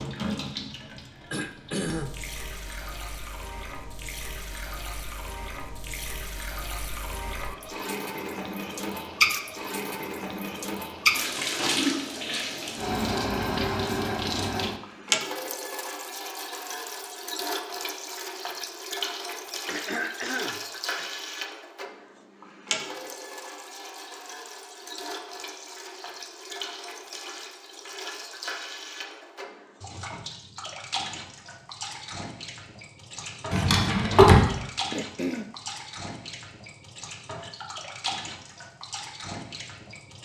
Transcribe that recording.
(no speech)